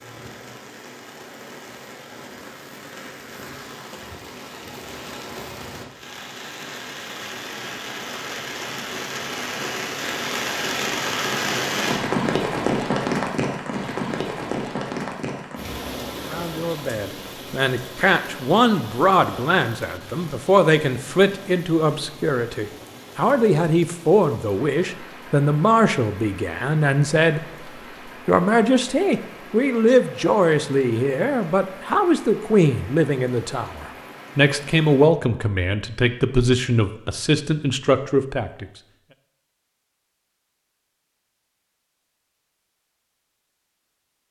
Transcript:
Bed, and catch one broad glance at them before they can flit into obscurity. Hardly had he formed the wish than the marshal began and said, "Your Majesty, we live joyously here, but how is the Queen living in the tower?" Next came a welcome command to take the position of Assistant Instructor of Tactics.